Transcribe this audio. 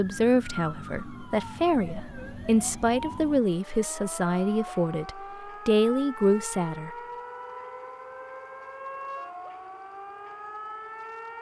Observed, however, that Faria, in spite of the relief his society afforded, daily grew sadder.